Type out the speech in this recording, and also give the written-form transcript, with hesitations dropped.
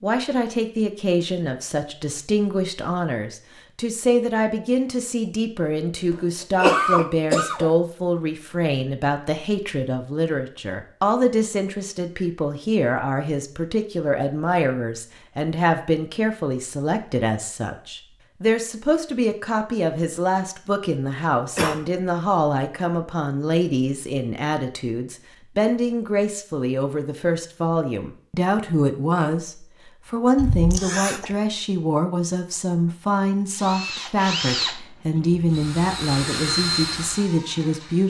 Why should I take the occasion of such distinguished honors to say that I begin to see deeper into Gustave Flaubert's doleful refrain about the hatred of literature? All the disinterested people here are his particular admirers and have been carefully selected as such. There's supposed to be a copy of his last book in the house, and in the hall I come upon ladies in attitudes, bending gracefully over the first volume. Doubt who it was. For one thing, the white dress she wore was of some fine, soft fabric, and even in that light it was easy to see that she was beautiful.